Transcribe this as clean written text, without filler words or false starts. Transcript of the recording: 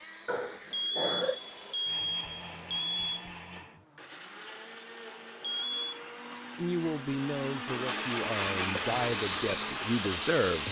You will be known for what you are and die the death you deserve.